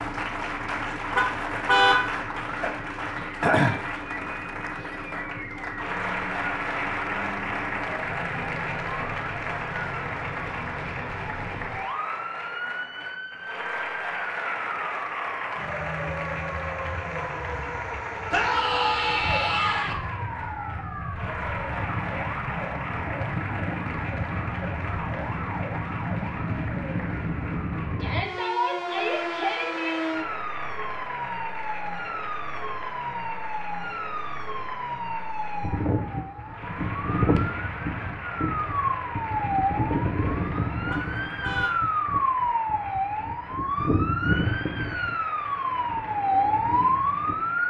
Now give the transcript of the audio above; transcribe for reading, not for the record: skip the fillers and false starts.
(no speech)